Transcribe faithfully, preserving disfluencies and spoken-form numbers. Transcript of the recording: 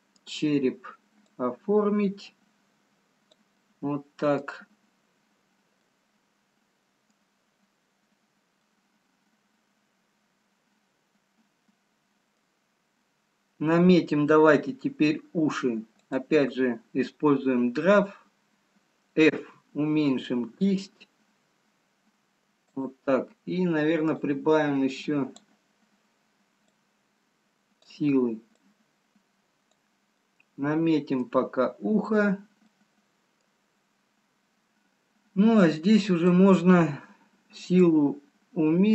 череп оформить. Вот так. Наметим давайте теперь уши. Опять же используем Draft. F уменьшим кисть. Вот так. И, наверное, прибавим еще силы. Наметим пока ухо. Ну а здесь уже можно силу уменьшить.